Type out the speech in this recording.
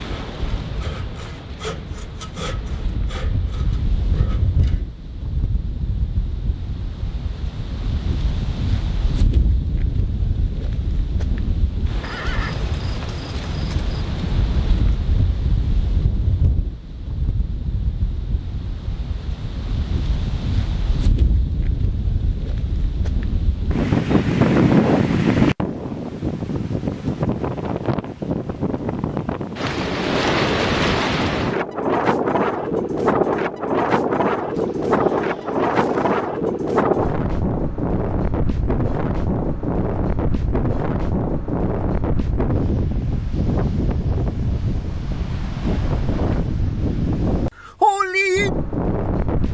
Holy